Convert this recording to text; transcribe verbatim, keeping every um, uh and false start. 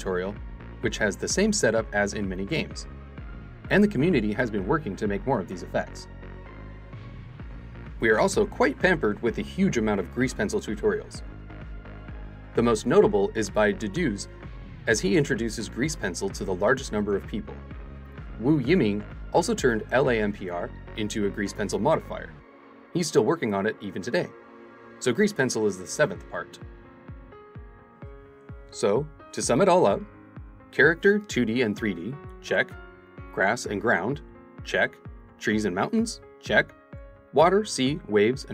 tutorial, which has the same setup as in many games. And the community has been working to make more of these effects. We are also quite pampered with a huge amount of grease pencil tutorials. The most notable is by Deduz, as he introduces grease pencil to the largest number of people. Wu Yiming also turned L A M P R into a grease pencil modifier. He's still working on it even today. So grease pencil is the seventh part. So, to sum it all up, character, two D and three D, check. Grass and ground, check. Trees and mountains, check. Water, sea, waves, and